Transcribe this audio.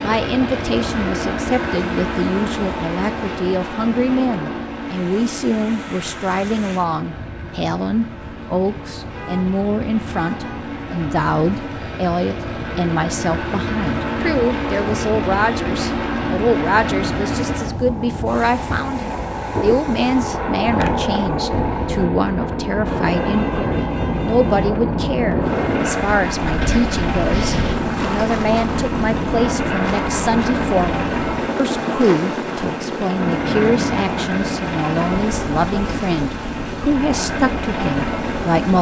My invitation was accepted with the usual alacrity of hungry men, and we soon were striding along, Helen, Oakes, and Moore in front, and Dowd, Elliott, and myself behind. True, there was Old Rogers, but Old Rogers was just as good before I found him. The old man's manner changed to one of terrified inquiry. Nobody would care, as far as my teaching goes, if another man took my place from next Sunday forward. First clue to explain the curious actions of Maloney's loving friend, who has stuck to him like